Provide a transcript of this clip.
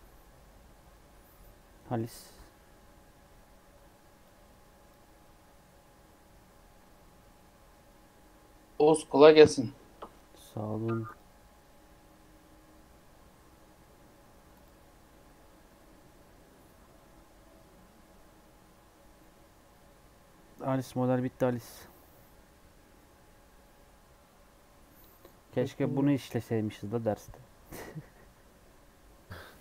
Halis. Oğuz kolay gelsin. Sağ olun. Halis model bitti Halis. Keşke bunu işleseymişiz de derste.